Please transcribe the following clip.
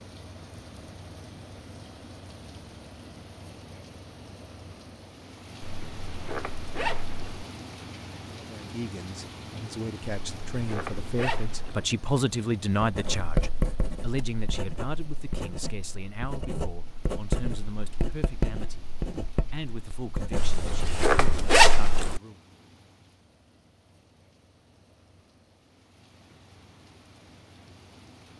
Egan's on his way to catch the train for the Fairfords. But she positively denied the charge, alleging that she had parted with the king scarcely an hour before on terms of the most perfect amity, and with the full conviction that she had the rule.